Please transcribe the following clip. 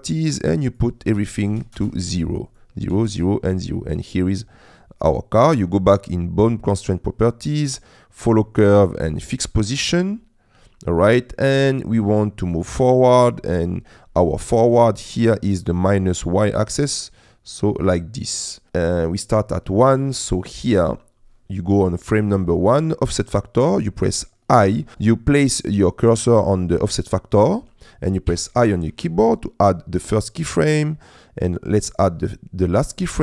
and you put everything to 0, 0, 0, and 0. And here is our car. You go back in bound constraint properties, follow curve and fix position. All right, and we want to move forward, and our forward here is the minus y-axis, so like this. We start at 1, so here you go on frame number 1, offset factor, you press I, you place your cursor on the offset factor, and you press I on your keyboard to add the first keyframe, and let's add the last keyframe.